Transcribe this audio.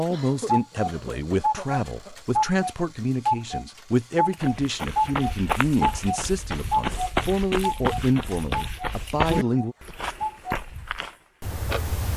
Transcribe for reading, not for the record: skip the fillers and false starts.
Almost inevitably with travel, with transport communications, with every condition of human convenience insisting upon it, formally or informally, a bilingual